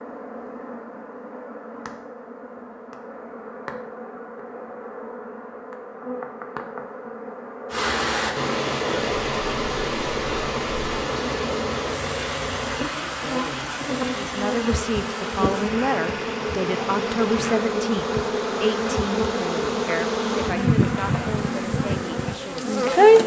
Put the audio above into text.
Mother received the following letter, dated October 17th, 1840. Here, see if I could have got hold of the snaky. I should have. Okay.